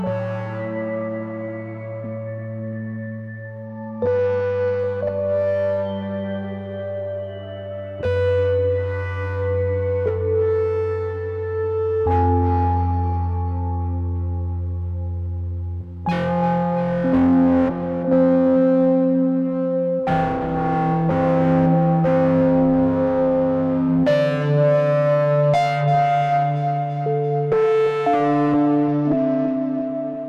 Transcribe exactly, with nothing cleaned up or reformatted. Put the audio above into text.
(no speech)